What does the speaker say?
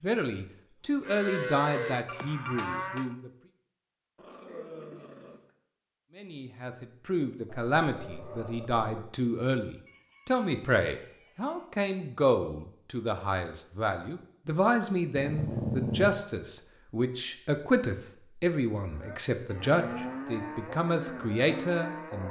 Verily, too early died that Hebrew, whom the many hath it proved a calamity that he died too early. Tell me, pray, how came gold to the highest value? Devise me then the justice which acquitteth every one except the judge. It becometh Creator and